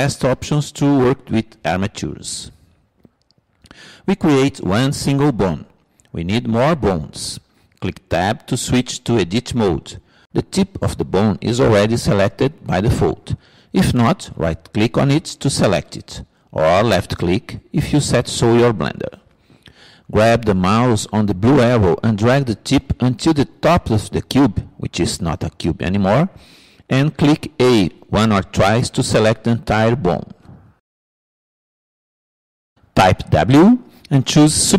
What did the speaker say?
best options to work with armatures. We create one single bond. We need more bonds. Click Tab to switch to Edit mode. The tip of the bond is already selected by default. If not, right-click on it to select it, or left-click if you set so your Blender. Grab the mouse on the blue arrow and drag the tip until the top of the cube, which is not a cube anymore, and click A one or twice to select the entire bond. Type W and choose